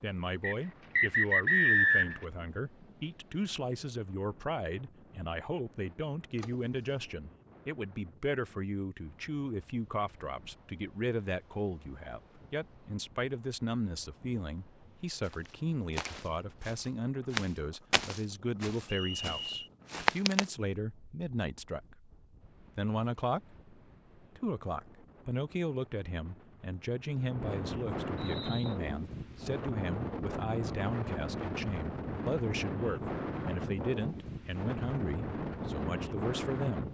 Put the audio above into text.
Then, my boy, if you are really faint with hunger, eat 2 slices of your pride, and I hope they don't give you indigestion. It would be better for you to chew a few cough drops to get rid of that cold you have." Yet, in spite of this numbness of feeling, he suffered keenly at the thought of passing under the windows of his good little fairy's house. A few minutes later, midnight struck. Then 1 o'clock, 2 o'clock. Pinocchio looked at him, and judging him by his looks to be a kind man, said to him, with eyes downcast in shame, "Others should work, and if they didn't, and went hungry, so much the worse for them.